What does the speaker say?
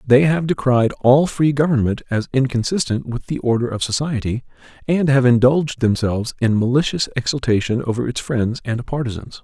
They have decried all free government as inconsistent with the order of society, and have indulged themselves in malicious exultation over its friends and partisans.